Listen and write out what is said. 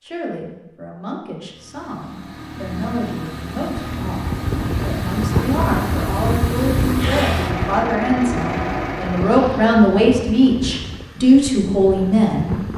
Surely, for a monkish song, the melody is most odd. But once we are, for all the good and good, Father Anselm, and the rope round the waist of each, due to holy men,